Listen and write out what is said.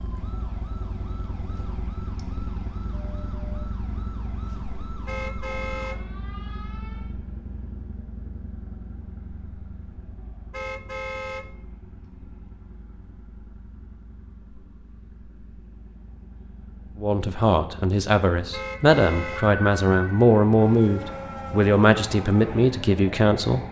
Want of heart and his avarice. Madame, cried Mazarin, more and more moved, will your majesty permit me to give you counsel?